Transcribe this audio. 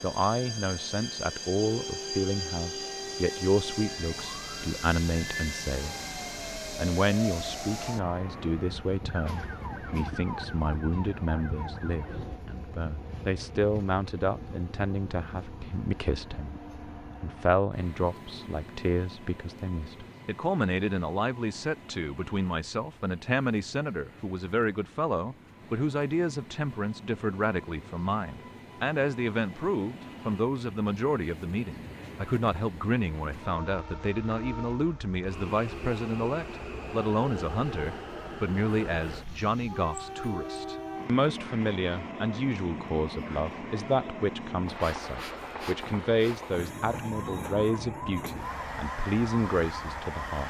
So I no sense at all of feeling have, yet your sweet looks do animate and save. And when your speaking eyes do this way turn, methinks my wounded members live and burn. They still mounted up, intending to have kissed him, and fell in drops like tears because they missed. It culminated in a lively set-to between myself and a Tammany senator who was a very good fellow, but whose ideas of temperance differed radically from mine, and as the event proved, from those of the majority of the meeting. I could not help grinning when I found out that they did not even allude to me as the Vice President-elect, let alone as a hunter, but merely as Johnny Goff's tourist. The most familiar and usual cause of love is that which comes by sight, which conveys those admirable rays of beauty and pleasing graces to the heart.